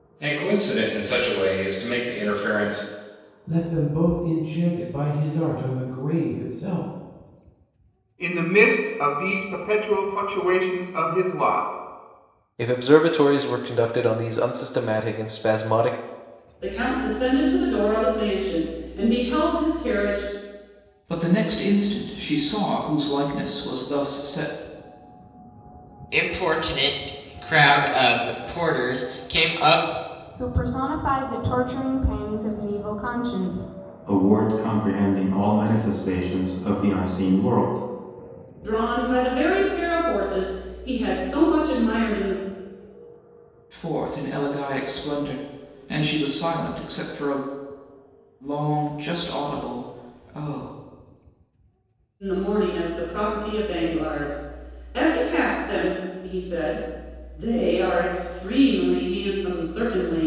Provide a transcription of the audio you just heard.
and coincident in such a way as to make the interference. Left them both enchanted by his art on the grave itself. In the midst of these perpetual fluctuations of his lot. If observatories were conducted on these unsystematic and spasmodic. The Count descended to the door of his mansion, and beheld his carriage. But the next instant she saw whose likeness was thus set. Importunate crowd of porters came up, who personified the torturing pangs of an evil conscience, a word comprehending all manifestations of the unseen world. Drawn by the very pair of horses he had so much admired in them. Forth in elegiac splendor, and she was silent except for a long, just audible, oh. In the morning as the property of Danglars. As he passed them, he said, "They are extremely handsome, certainly."